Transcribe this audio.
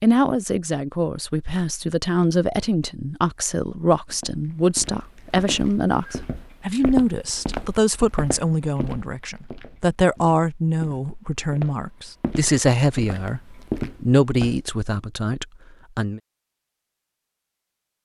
In our zigzag course we passed through the towns of Ettington, Oxhill, Roxton, Woodstock, Evesham, and Oxford. Have you noticed that those footprints only go in one direction? That there are no return marks? This is a heavy hour. Nobody eats with appetite, and